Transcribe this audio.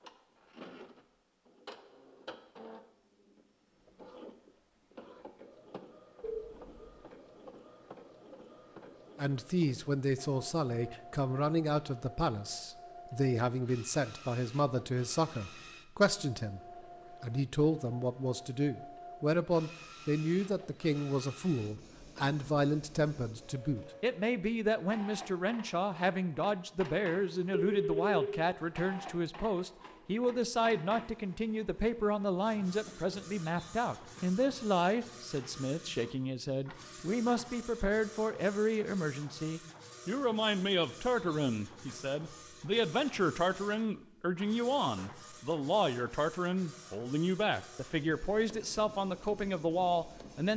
And these, when they saw Saleh come running out of the palace, they having been sent by his mother to his succour, questioned him, and he told them what was to do. Whereupon they knew that the king was a fool, and violent-tempered to boot. It may be that when Mr. Renshaw, having dodged the bears and eluded the wildcat, returns to his post, he will decide not to continue the paper on the lines at presently mapped out. In this life, said Smith, shaking his head, we must be prepared for every emergency. You remind me of Tartarin, he said. The adventure Tartarin urging you on. The lawyer Tartarin holding you back. The figure poised itself on the coping of the wall, and then